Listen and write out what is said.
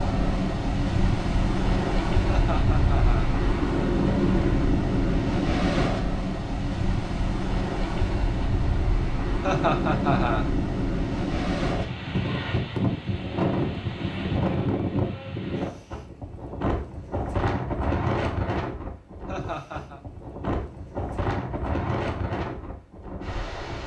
(no speech)